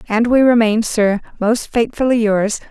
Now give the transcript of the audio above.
And we remain, sir, most faithfully yours,